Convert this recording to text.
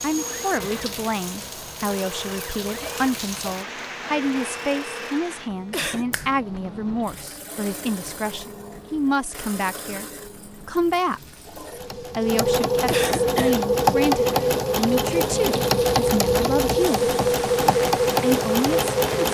I'm horribly to blame, Alyosha repeated, unconsoled, hiding his face in his hands in an agony of remorse for his indiscretion. He must come back here. Come back! Alyosha kept screaming frantically. Dmitri, too, has never loved you. And only a second